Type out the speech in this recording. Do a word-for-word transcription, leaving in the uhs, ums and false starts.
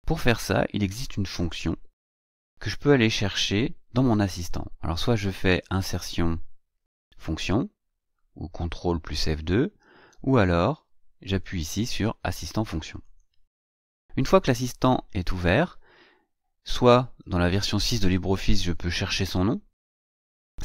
Pour faire ça, il existe une fonction que je peux aller chercher dans mon assistant. Alors soit je fais insertion fonction, ou contrôle plus F deux, ou alors j'appuie ici sur assistant fonction. Une fois que l'assistant est ouvert, soit dans la version six de LibreOffice je peux chercher son nom,